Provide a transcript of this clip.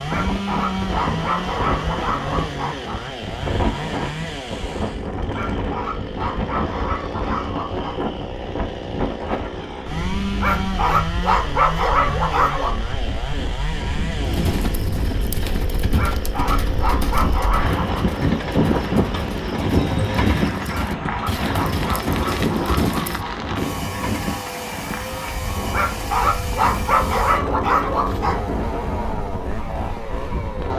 (no speech)